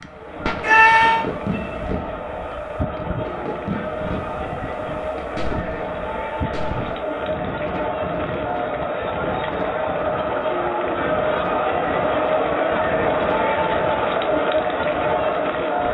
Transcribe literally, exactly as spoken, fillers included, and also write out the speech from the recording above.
(no speech)